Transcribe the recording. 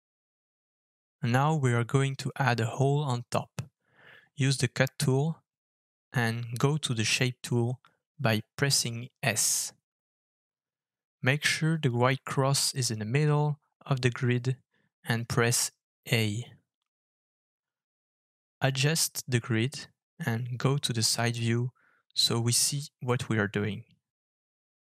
Now we are going to add a hole on top. Use the cut tool and go to the shape tool by pressing S. Make sure the white cross is in the middle of the grid and press A. Adjust the grid and go to the side view so we see what we are doing.